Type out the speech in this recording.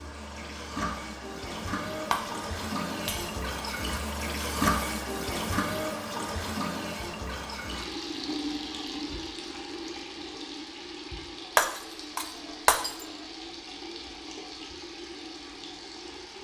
(no speech)